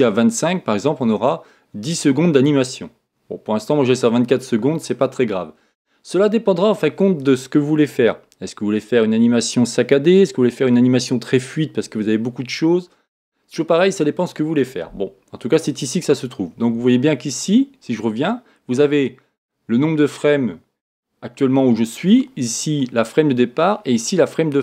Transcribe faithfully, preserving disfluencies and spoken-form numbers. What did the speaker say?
À vingt-cinq, par exemple, on aura dix secondes d'animation. Bon, pour l'instant, moi j'ai ça à vingt-quatre secondes, c'est pas très grave. Cela dépendra en fin de compte de ce que vous voulez faire. Est-ce que vous voulez faire une animation saccadée? Est-ce que vous voulez faire une animation très fluide parce que vous avez beaucoup de choses? Toujours pareil, ça dépend de ce que vous voulez faire. Bon, en tout cas, c'est ici que ça se trouve. Donc vous voyez bien qu'ici, si je reviens, vous avez le nombre de frames actuellement où je suis, ici la frame de départ et ici la frame de